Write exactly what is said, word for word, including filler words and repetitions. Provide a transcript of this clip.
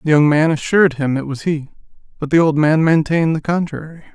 The young man assured him it was he, but the old man maintained the contrary.